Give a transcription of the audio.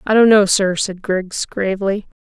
"I don't know, sir," said Griggs gravely.